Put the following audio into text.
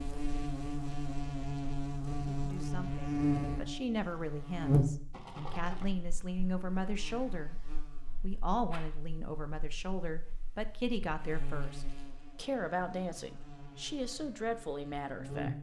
Do something, but she never really hems. And Kathleen is leaning over Mother's shoulder. We all wanted to lean over Mother's shoulder, but Kitty got there first. Care about dancing. She is so dreadfully matter-of-fact.